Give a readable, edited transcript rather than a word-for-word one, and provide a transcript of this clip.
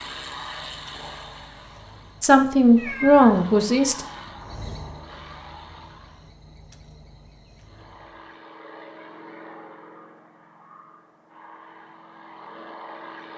Something wrong, was ist?